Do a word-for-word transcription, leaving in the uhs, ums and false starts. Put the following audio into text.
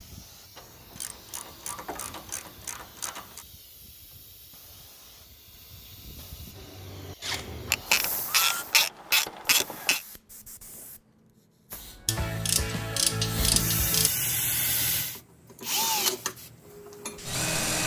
(no speech)